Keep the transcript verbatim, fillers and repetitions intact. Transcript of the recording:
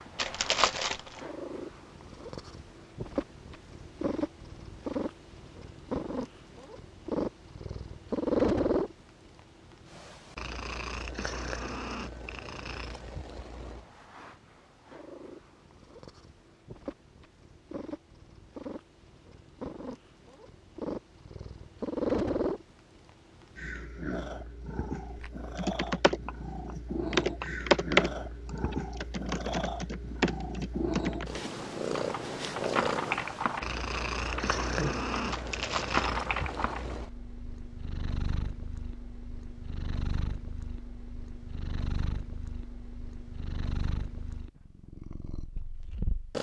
(no speech)